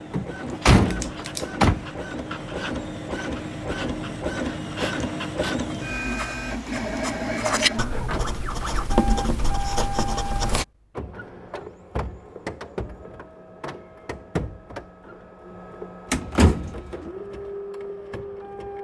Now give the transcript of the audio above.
(no speech)